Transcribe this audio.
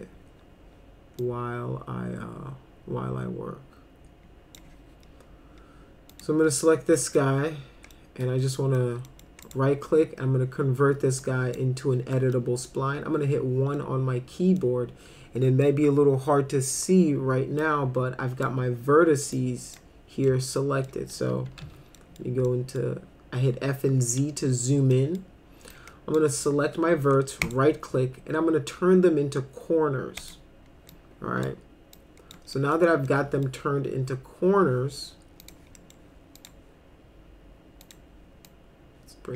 while I work. So I'm going to select this guy, and I just want to right click. I'm going to convert this guy into an editable spline. I'm going to hit 1 on my keyboard, and it may be a little hard to see right now, but I've got my vertices here selected. So let me go into, I hit F and Z to zoom in. I'm going to select my verts, right click, and I'm going to turn them into corners. All right. So now that I've got them turned into corners,